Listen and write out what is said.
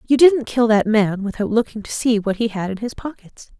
You didn't kill that man without looking to see what he had in his pockets.